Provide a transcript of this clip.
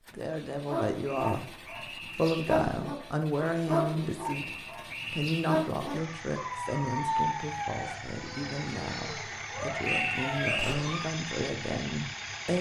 Daredevil that you are, full of guile, unwary and in deceit, can you not drop your tricks and instinctive falsehood even now that you are in your own country again?